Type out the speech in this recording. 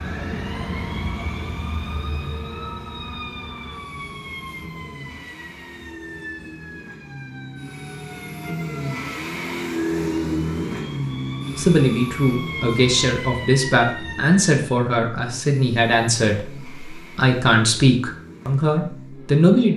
Possibly true, a gesture of despair answered for her as Sydney had answered. I can't speak. From her, the nobility